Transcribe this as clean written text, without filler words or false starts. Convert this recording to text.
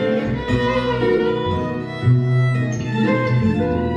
(no speech)